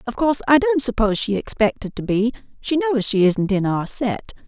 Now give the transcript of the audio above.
Of course, I don't suppose she expected to be. She knows she isn't in our set.